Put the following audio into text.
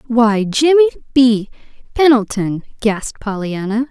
"Why, Jimmy B. Pendleton," gasped Pollyanna.